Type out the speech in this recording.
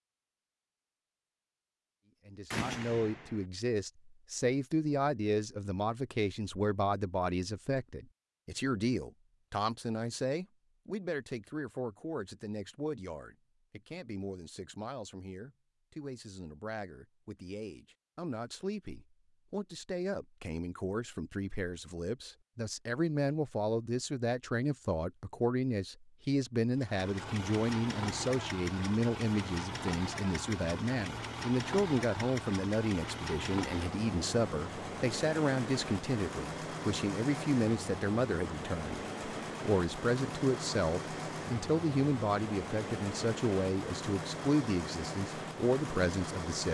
and does not know it to exist save through the ideas of the modifications whereby the body is affected. It's your deal. Thompson, I say, we'd better take 3 or 4 quarts at the next wood yard. It can't be more than 6 miles from here. 2 aces and a bragger, with the age. I'm not sleepy. Want to stay up, came in chorus from 3 pairs of lips. Thus every man will follow this or that train of thought according as he has been in the habit of conjoining and associating mental images of things in this or that manner. When the children got home from the nutting expedition and had eaten supper, they sat around discontentedly, wishing every few minutes that their mother had returned, or is present to itself, until the human body be affected in such a way as to exclude the existence or the presence of the sick.